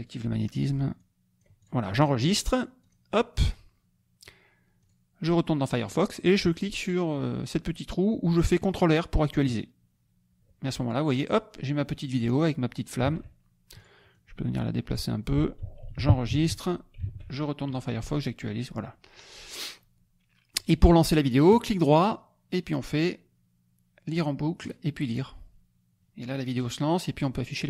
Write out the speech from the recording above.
J'active le magnétisme. Voilà, j'enregistre. Hop. Je retourne dans Firefox et je clique sur cette petite roue où je fais CTRL-R pour actualiser. Et à ce moment-là, vous voyez, hop, j'ai ma petite vidéo avec ma petite flamme. Je peux venir la déplacer un peu. J'enregistre. Je retourne dans Firefox, j'actualise. Voilà. Et pour lancer la vidéo, clic droit. Et puis on fait lire en boucle et puis lire. Et là, la vidéo se lance et puis on peut afficher